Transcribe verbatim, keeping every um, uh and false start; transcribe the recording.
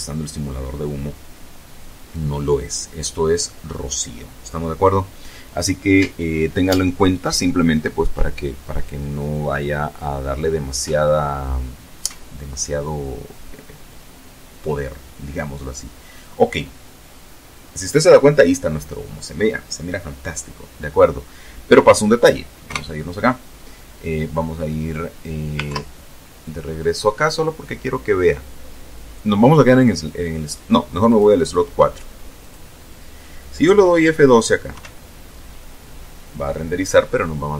usando el simulador de humo, no lo es. Esto es rocío. ¿Estamos de acuerdo? Así que eh, ténganlo en cuenta, simplemente pues para que, para que no vaya a darle demasiada, demasiado poder, digámoslo así. Ok. Si usted se da cuenta, ahí está nuestro humo. Se mira, se mira fantástico, ¿de acuerdo? Pero pasa un detalle. Vamos a irnos acá. Eh, vamos a ir eh, de regreso acá solo porque quiero que vea. Nos vamos a quedar en el, en el... No, mejor me voy al slot cuatro. Si yo le doy F doce acá, va a renderizar, pero nos vamos